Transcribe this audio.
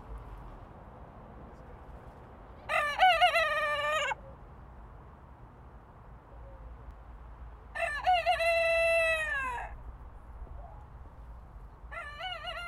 (no speech)